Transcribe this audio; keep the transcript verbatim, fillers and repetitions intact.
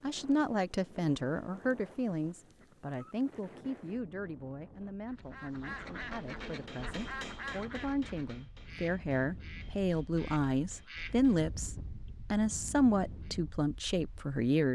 I should not like to offend her or hurt her feelings, but I think we'll keep you, Dirty Boy, and the mantle ornaments in the attic for the present, or the barn chamber. Fair hair, pale blue eyes, thin lips, and a somewhat too plump shape for her years.